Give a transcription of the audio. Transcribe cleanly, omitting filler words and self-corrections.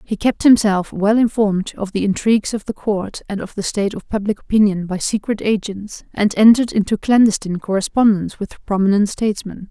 He kept himself well informed of the intrigues of the court and of the state of public opinion by secret agents, and entered into clandestine correspondence with prominent statesmen.